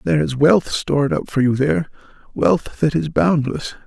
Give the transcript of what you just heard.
There is wealth stored up for you there, wealth that is boundless.